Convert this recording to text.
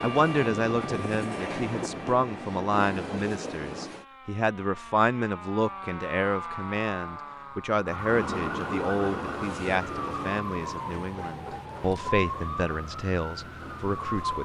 I wondered as I looked at him if he had sprung from a line of ministers. He had the refinement of look and air of command, which are the heritage of the old ecclesiastical families of New England. Full faith in veterans' tales for recruits with